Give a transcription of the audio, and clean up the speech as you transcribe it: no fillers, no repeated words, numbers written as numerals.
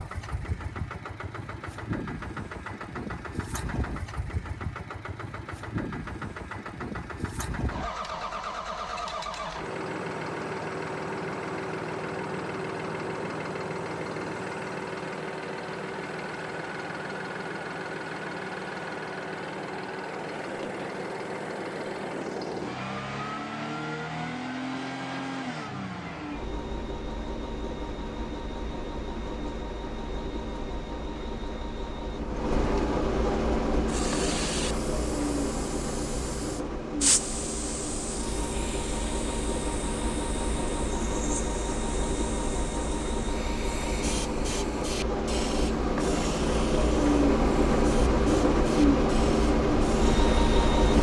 (no speech)